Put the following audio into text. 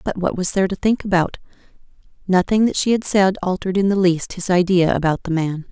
But what was there to think about? Nothing that she had said altered in the least his idea about the man.